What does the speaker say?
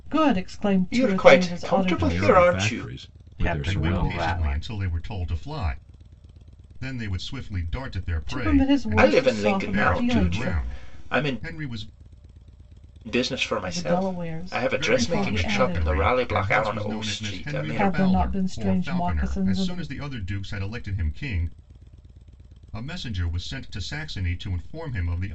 Good! exclaimed two You're quite comfortable here, aren't you? Captain wiggled rattlingly until they were told to fly. Then they would swiftly dart at their prey. I live in Lincoln now, too. I'm in business for myself. I have a dressmaking shop in the Raleigh block out on O Street. Have there not been strange moccasins? As soon as the other dukes had elected him king, a messenger was sent to Saxony to inform him of the